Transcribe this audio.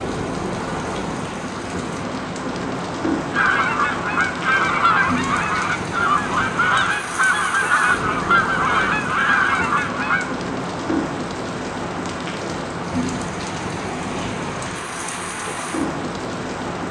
(no speech)